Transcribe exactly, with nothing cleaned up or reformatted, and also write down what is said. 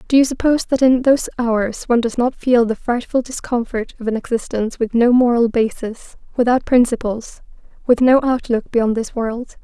Do you suppose that in those hours one does not feel the frightful discomfort of an existence with no moral basis, without principles, with no outlook beyond this world?